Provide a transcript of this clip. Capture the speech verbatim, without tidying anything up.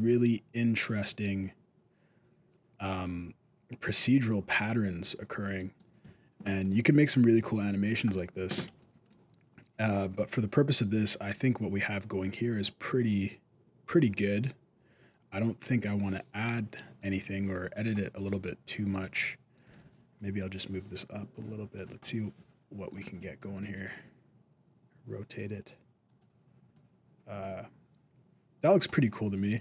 really interesting um, procedural patterns occurring. And you can make some really cool animations like this. Uh, but for the purpose of this, I think what we have going here is pretty, pretty good. I don't think I want to add anything or edit it a little bit too much. Maybe I'll just move this up a little bit. Let's see what we can get going here. Rotate it. Uh, that looks pretty cool to me.